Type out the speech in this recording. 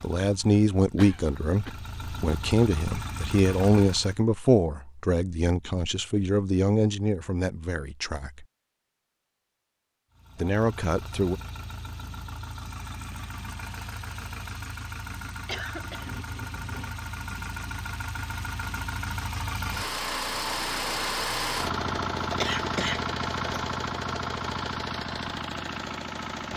The lad's knees went weak under him when it came to him that he had only a second before dragged the unconscious figure of the young engineer from that very track. The narrow cut through